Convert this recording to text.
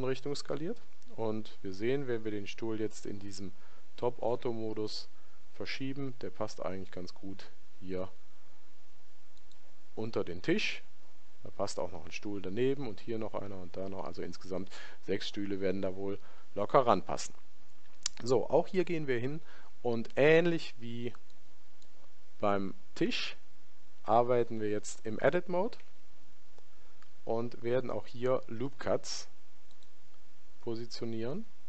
Richtung skaliert. Und wir sehen, wenn wir den Stuhl jetzt in diesem Top-Auto-Modus verschieben, der passt eigentlich ganz gut hier unter den Tisch. Da passt auch noch ein Stuhl daneben und hier noch einer und da noch. Also insgesamt 6 Stühle werden da wohl locker ranpassen. So, auch hier gehen wir hin und ähnlich wie beim Tisch arbeiten wir jetzt im Edit Mode und werden auch hier Loop Cuts positionieren.